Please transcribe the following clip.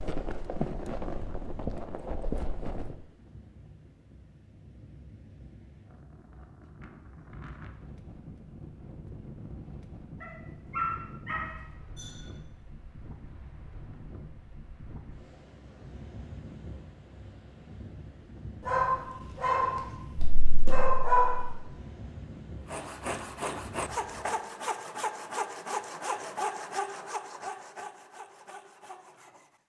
(no speech)